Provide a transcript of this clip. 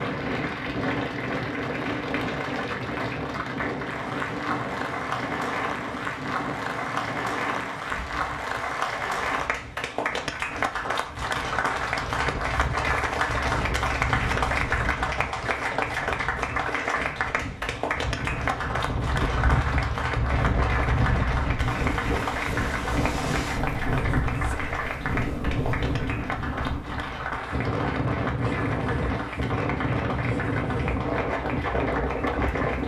(no speech)